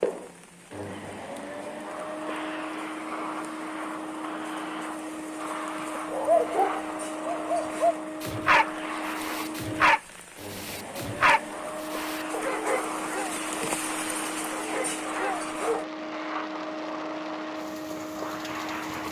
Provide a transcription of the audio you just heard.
(no speech)